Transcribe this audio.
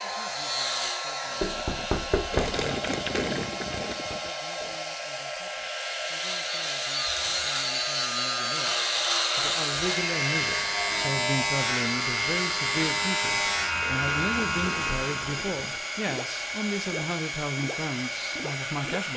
Regular neighbors have been traveling with a very severe fever and have never been to Paris before. Yes, only 700,000 francs out of my cash box.